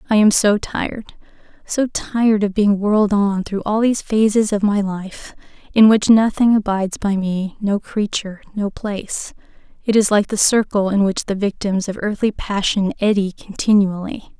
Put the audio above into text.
I am so tired of being whirled on through all these phases of my life, in which nothing abides by me, no creature, no place. It is like the circle in which the victims of earthly passion eddy continually.